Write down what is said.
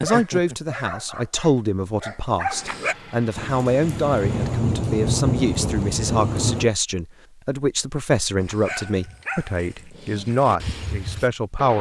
As I drove to the house, I told him of what had passed, and of how my own diary had come to be of some use through Mrs. Harker's suggestion, at which the Professor interrupted me. Appetite is not a special power